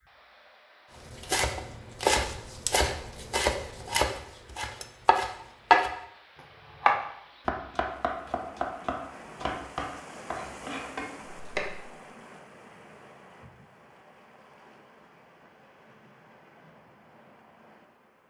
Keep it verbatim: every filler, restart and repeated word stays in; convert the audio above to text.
(no speech)